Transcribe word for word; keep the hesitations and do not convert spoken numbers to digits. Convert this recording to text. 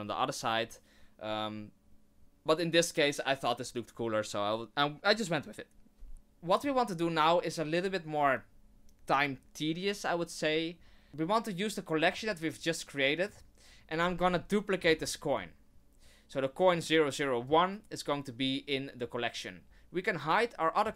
on the other side. Um, but in this case, I thought this looked cooler, so I, will, I, I just went with it. What we want to do now is a little bit more time tedious, I would say. We want to use the collection that we've just created, and I'm gonna duplicate this coin. So the coin zero zero one is going to be in the collection. We can hide our other